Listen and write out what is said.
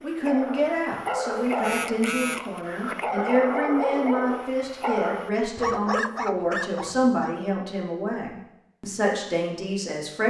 We couldn't get out, so we backed into a corner, and every man my fist hit rested on the floor till somebody helped him away. Such dainties as fresh